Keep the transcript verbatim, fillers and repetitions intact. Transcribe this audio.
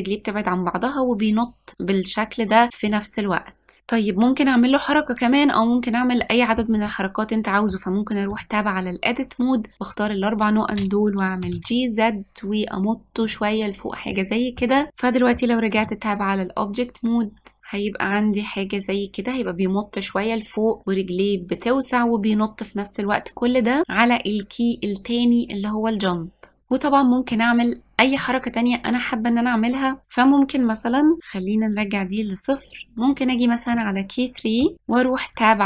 رجليه بتبعد عن بعضها وبينط بالشكل ده في نفس الوقت. طيب ممكن اعمل له حركة كمان او ممكن اعمل اي عدد من الحركات انت عاوزه، فممكن اروح تاب على الاديت مود واختار الاربع نقط دول واعمل جي زد وامطه شوية لفوق حاجة زي كده. فدلوقتي لو رجعت تاب على الاوبجكت مود هيبقى عندي حاجة زي كده، هيبقى بيمط شوية لفوق ورجليه بتوسع وبينط في نفس الوقت، كل ده على الكي التاني اللي هو الجمب. وطبعا ممكن اعمل اي حركة تانية انا حابة ان انا اعملها، فممكن مثلا خلينا نرجع دي لصفر، ممكن اجي مثلا على كي ثلاثة واروح تاب